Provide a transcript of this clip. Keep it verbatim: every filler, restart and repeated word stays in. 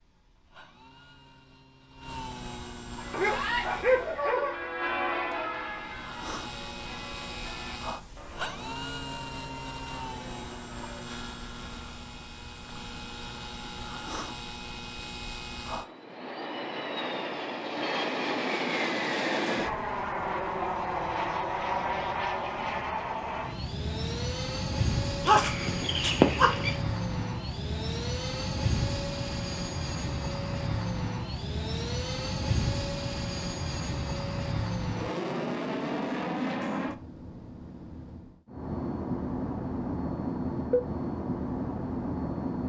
(no speech)